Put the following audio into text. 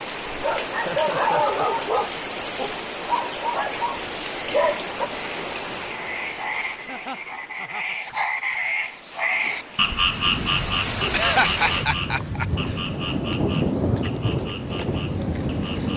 (no speech)